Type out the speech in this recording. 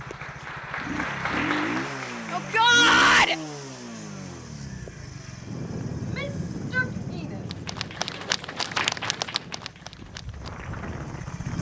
Oh, God! Mr. Penis.